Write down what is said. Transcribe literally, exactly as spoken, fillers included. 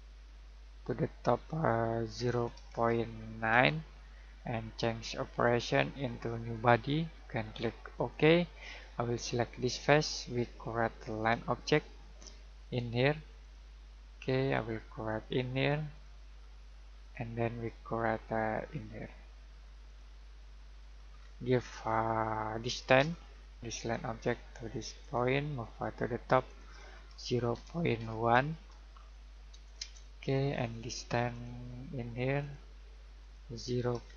to the top uh, zero point nine and change operation into new body. You can click OK. I will select this face with correct line object in here. Okay, I will correct in here and then we correct uh, in here. Give uh, distance this line object to this point, move uh, to the top zero point one. Okay, and distance in here zero